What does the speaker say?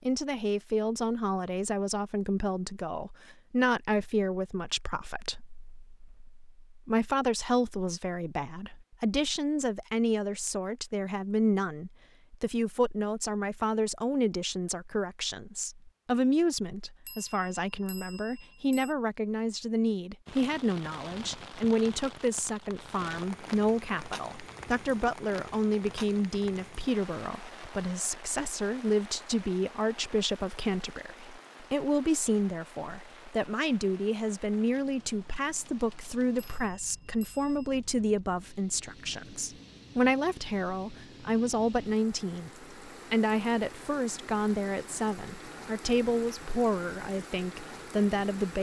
Into the hay fields on holidays I was often compelled to go, not, I fear, with much profit. My father's health was very bad. Additions of any other sort there have been none. The few footnotes are my father's own additions or corrections. Of amusement, as far as I can remember, he never recognized the need. He had no knowledge, and when he took this second farm, no capital. Dr. Butler only became Dean of Peterborough, but his successor lived to be Archbishop of Canterbury. It will be seen, therefore, that my duty has been merely to pass the book through the press conformably to the above instructions. When I left Harrow, I was all but 19, and I had at first gone there at 7. Our table was poorer, I think, than that of the